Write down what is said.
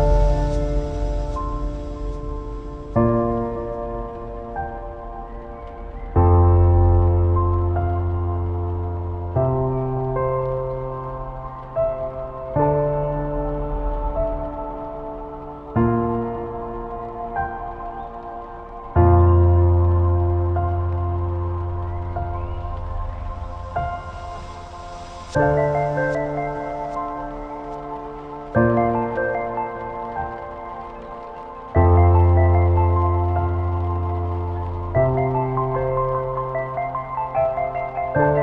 (no speech)